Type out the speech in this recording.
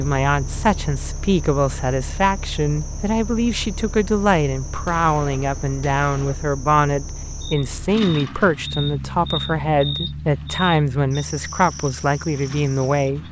my aunt such unspeakable satisfaction that I believe she took a delight in prowling up and down with her bonnet insanely perched on the top of her head at times when Mrs. Crupp was likely to be in the way.